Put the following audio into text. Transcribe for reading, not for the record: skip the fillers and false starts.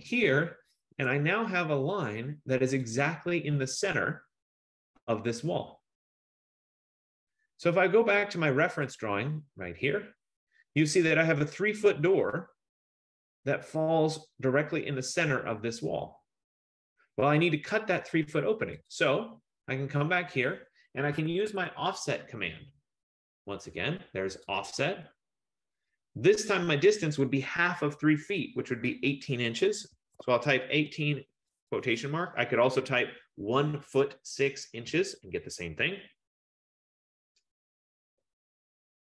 here, and I now have a line that is exactly in the center of this wall. So if I go back to my reference drawing right here, you see that I have a 3-foot door that falls directly in the center of this wall. Well, I need to cut that 3-foot opening. So I can come back here and I can use my offset command. Once again, there's offset. This time my distance would be half of 3 feet, which would be 18 inches. So I'll type 18 quotation mark. I could also type 1 foot 6 inches and get the same thing.